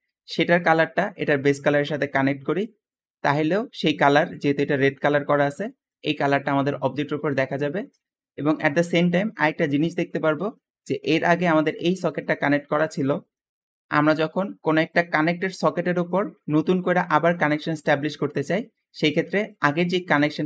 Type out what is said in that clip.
সেটার কালারটা এটার বেস কালারের সাথে কানেক্ট করি, তাহলেও সেই কালার, যেহেতু এটা রেড কালার করা আছে, এই কালারটা আমাদের অবজেক্টের উপর দেখা যাবে। এবং অ্যাট দ্য সেম টাইম আরেকটা জিনিস দেখতে পারবো যে এর আগে আমাদের এই সকেটটা কানেক্ট করা ছিল, আমরা যখন কোনো একটা কানেক্টেড সকেটের উপর নতুন করে আবার কানেকশন স্ট্যাবলিশ করতে চাই, সেই ক্ষেত্রে আগের যে কানেকশন